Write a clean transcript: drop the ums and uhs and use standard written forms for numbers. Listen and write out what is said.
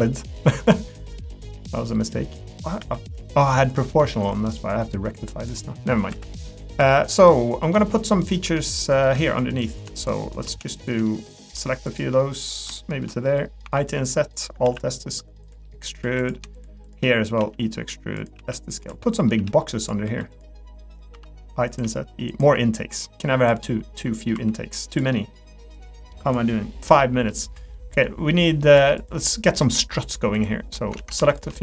That was a mistake. What? Oh, I had proportional on, that's why I have to rectify this now. Never mind. So I'm gonna put some features here underneath. So let's just select a few of those, maybe to there. I to inset, Alt S to extrude. Here as well, E to extrude, S to scale. Put some big boxes under here. I to inset, E. More intakes. Can never have too few intakes. Too many. How am I doing? 5 minutes. Okay, we need, let's get some struts going here. So select a few.